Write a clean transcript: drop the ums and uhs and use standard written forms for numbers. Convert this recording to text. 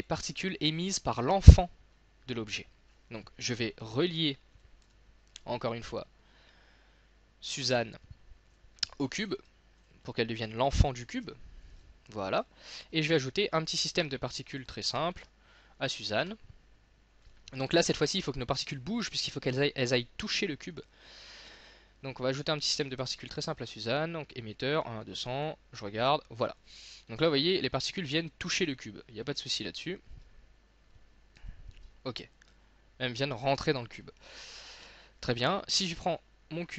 particules émises par l'enfant de l'objet. Donc je vais relier encore une fois Suzanne au cube pour qu'elle devienne l'enfant du cube. Voilà. Et je vais ajouter un petit système de particules très simple à Suzanne. Donc là cette fois-ci il faut que nos particules bougent puisqu'il faut qu'elles aillent toucher le cube. Donc on va ajouter un petit système de particules très simple à Suzanne. Donc émetteur 1 à 200, je regarde, voilà. Donc là vous voyez les particules viennent toucher le cube, il n'y a pas de souci là-dessus. Ok, elles viennent rentrer dans le cube. Très bien, si je prends mon cube